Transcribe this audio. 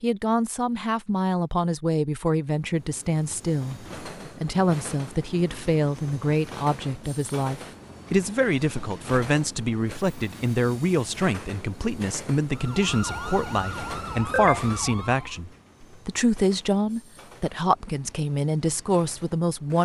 He had gone some half-mile upon his way before he ventured to stand still and tell himself that he had failed in the great object of his life. It is very difficult for events to be reflected in their real strength and completeness amid the conditions of court life and far from the scene of action. The truth is, John, that Hopkins came in and discoursed with the most wonderful